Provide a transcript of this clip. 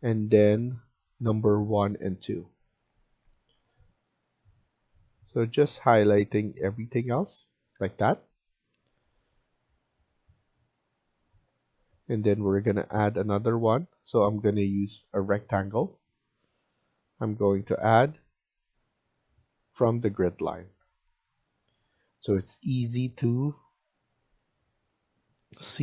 and then number 1 and 2. So just highlighting everything else like that. And then we're going to add another one. So I'm going to use a rectangle. I'm going to add from the grid line. So it's easy to see